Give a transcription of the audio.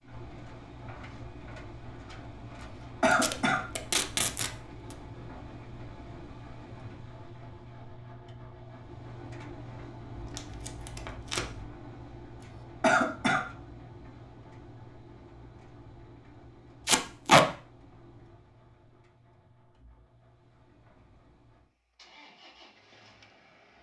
(no speech)